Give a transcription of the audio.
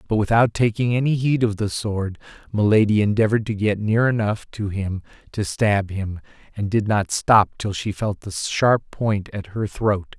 But without taking any heed of the sword, Milady endeavored to get near enough to him to stab him, and did not stop till she felt the sharp point at her throat.